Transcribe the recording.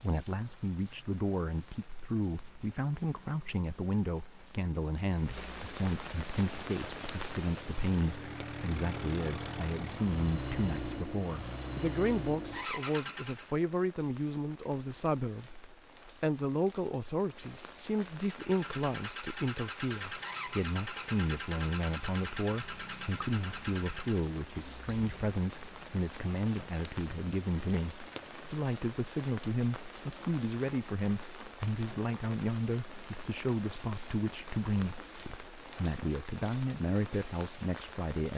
When at last we reached the door and peeked through, we found him crouching at the window, candle in hand, a frank, intent face pressed against the pane, exactly as I had seen him 2 nights before. The Green Box was the favorite amusement of the suburb, and the local authorities seemed disinclined to interfere. He had not seen this lonely man upon the tour, and could not feel the thrill which his strange presence and his commanding attitude had given to me. The light is a signal to him that food is ready for him, and his light out yonder is to show the spot to which to bring it, and that we are to dine at Merripit House next Friday